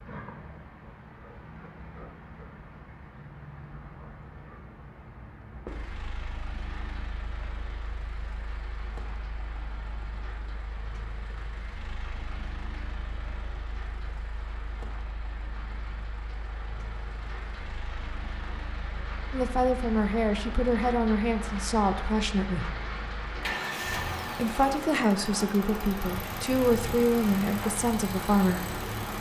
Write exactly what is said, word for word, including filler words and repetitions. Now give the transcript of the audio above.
The feather from her hair, she put her head on her hands and sobbed passionately. In front of the house was a group of people. Two or three women and the sons of the farmer.